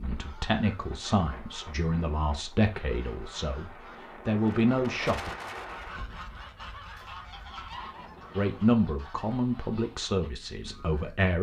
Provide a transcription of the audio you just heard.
development of technical science during the last decade or so, there will be no shock. A great number of common public services over areas